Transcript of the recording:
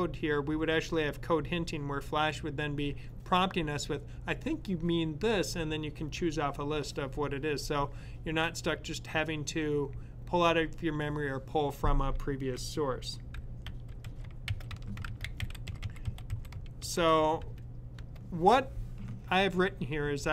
code here, we would actually have code hinting where Flash would then be prompting us with, I think you mean this, and then you can choose off a list of what it is. So you're not stuck just having to pull out of your memory or pull from a previous source. So what I have written here is